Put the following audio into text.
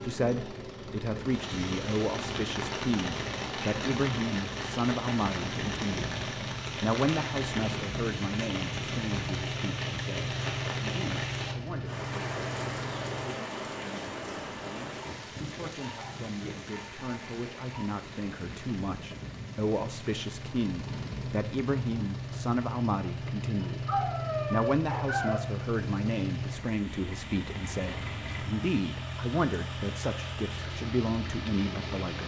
She said, "It hath reached me, O auspicious king, that Ibrahim, son of Almighty, continued. Now when the housemaster heard my name, he sprang to his feet and said, I wonder Fortune hath done me a good turn for which I cannot thank her too much, O auspicious king, that Ibrahim, son of Almighty, continued. Now when the housemaster heard my name, he sprang to his feet and said, Indeed, I wondered that such gifts should belong to any but the like of